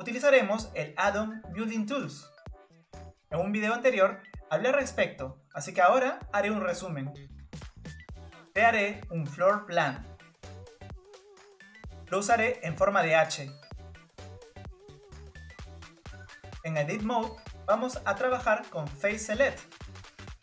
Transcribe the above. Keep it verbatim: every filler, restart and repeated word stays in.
utilizaremos el add-on Building Tools. En un video anterior hablé al respecto, así que ahora haré un resumen. Crearé un floor plan. Lo usaré en forma de H. En Edit Mode vamos a trabajar con Face Select.